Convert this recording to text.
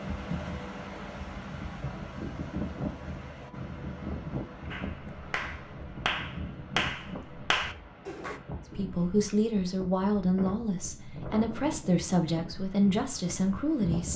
People whose leaders are wild and lawless, and oppress their subjects with injustice and cruelties.